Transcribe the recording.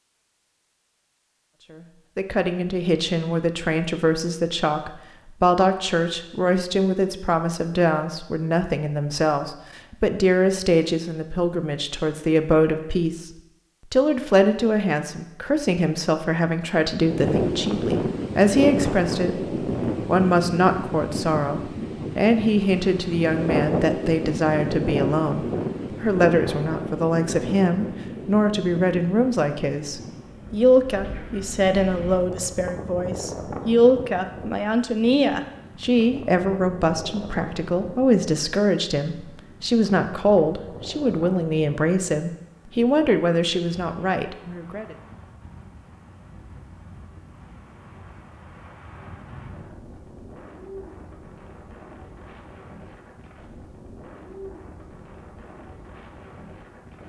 The cutting into Hitchin, where the train traverses the chalk, Baldock Church, Royston with its promise of downs, were nothing in themselves, but dearest stages in the pilgrimage towards the abode of peace. Dillard fled into a hansom, cursing himself for having tried to do the thing cheaply. As he expressed it, one must not court sorrow, and he hinted to the young man that they desired to be alone. Her letters were not for the likes of him, nor to be read in rooms like his. Yulka, he said in a low, despairing voice. Yulka, my Antonia. She, ever robust and practical, always discouraged him. She was not cold. She would willingly embrace him. He wondered whether she was not right, and regretted.